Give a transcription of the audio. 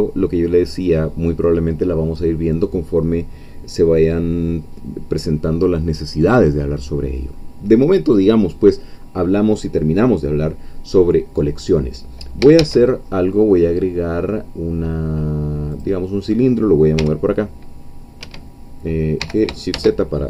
Lo que yo le decía, muy probablemente la vamos a ir viendo conforme se vayan presentando las necesidades de hablar sobre ello. De momento, digamos, pues hablamos y terminamos de hablar sobre colecciones. Voy a hacer algo, voy a agregar un cilindro, lo voy a mover por acá. Shift Z para